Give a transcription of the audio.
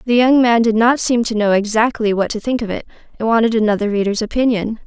The young man did not seem to know exactly what to think of it, and wanted another reader's opinion.